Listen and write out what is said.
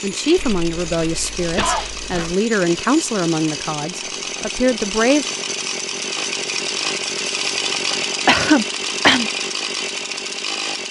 and chief among the rebellious spirits, as leader and counselor among the Cods, appeared the brave...